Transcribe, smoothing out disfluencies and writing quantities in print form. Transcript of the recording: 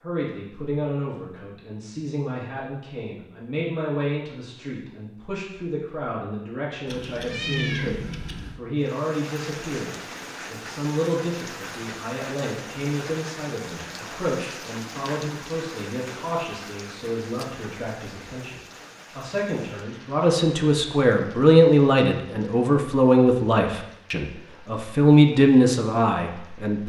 Hurriedly putting on an overcoat and seizing my hat and cane, I made my way into the street and pushed through the crowd in the direction which I had seen Trip, for he had already disappeared. With some little difficulty, I at length came within sight of him, approached, and followed him closely, yet cautiously, so as not to attract his attention. A second turn brought us into a square brilliantly lighted and overflowing with life, of filmy dimness of eye, and